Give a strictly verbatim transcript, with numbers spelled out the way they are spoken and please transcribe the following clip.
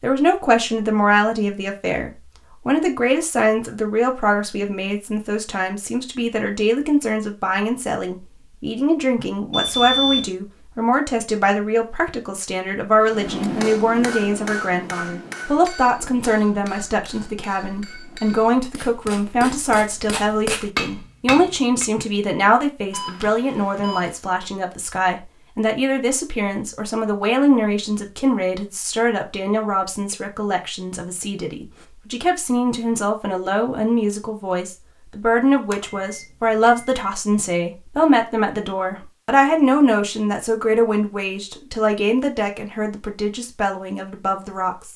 There was no question of the morality of the affair. One of the greatest signs of the real progress we have made since those times seems to be that our daily concerns of buying and selling, eating and drinking, whatsoever we do, are more tested by the real practical standard of our religion than they were in the days of our grandfather. Full of thoughts concerning them, I stepped into the cabin, and going to the cook room, found Tassard still heavily sleeping. The only change seemed to be that now they faced the brilliant northern lights flashing up the sky, and that either this appearance or some of the wailing narrations of Kinraid had stirred up Daniel Robson's recollections of a sea ditty, which he kept singing to himself in a low, unmusical voice, the burden of which was, "For I loves the tossin' say." Bell met them at the door. But I had no notion that so great a wind waged, till I gained the deck and heard the prodigious bellowing of it above the rocks.